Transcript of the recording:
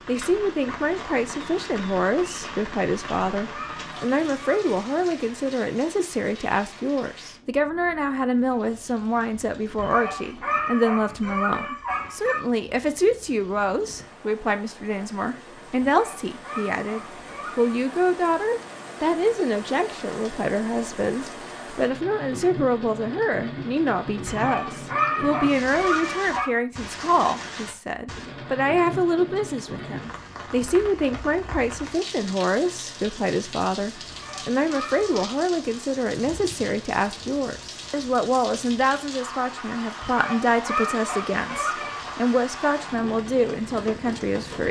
"They seem to think mine quite sufficient, Horace," replied his father, "and I am afraid will hardly consider it necessary to ask yours." The governor now had a meal with some wine set before Archie, and then left him alone. "Certainly, if it suits you, Rose," replied Mr. Dinsmore. "And Elsie," he added, "will you go, daughter?" "That is an objection," replied her husband, "but if not insuperable to her, need not be to us." "It will be an early return of Carrington's call," he said, "but I have a little business with him." "They seem to think mine quite sufficient, Horace," replied his father, "and I am afraid will hardly consider it necessary to ask yours." This is what Wallace and thousands of Scotchmen have fought and died to protest against, and what Scotchmen will do until their country is free.